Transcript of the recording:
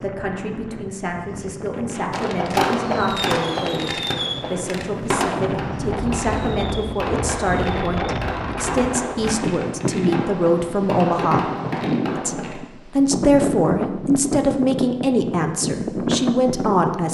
The country between San Francisco and Sacramento is not very old. The Central Pacific, taking Sacramento for its starting point, extends eastward to meet the road from Omaha. And therefore, instead of making any answer, she went on as